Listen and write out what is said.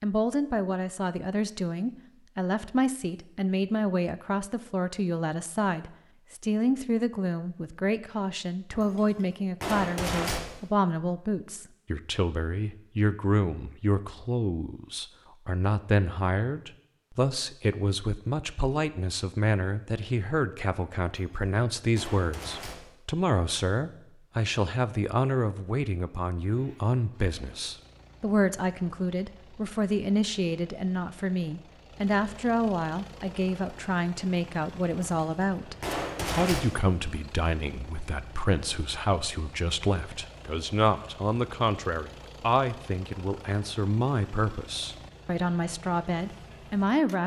Emboldened by what I saw the others doing, I left my seat and made my way across the floor to Yoletta's side, stealing through the gloom with great caution to avoid making a clatter with her abominable boots. Your Tilbury, your groom, your clothes are not then hired? Thus it was with much politeness of manner that he heard Cavalcanti pronounce these words. Tomorrow, sir, I shall have the honor of waiting upon you on business. The words, I concluded, were for the initiated and not for me, and after a while I gave up trying to make out what it was all about. How did you come to be dining with that prince whose house you have just left? 'Cause not, on the contrary, I think it will answer my purpose. Right on my straw bed? Am I a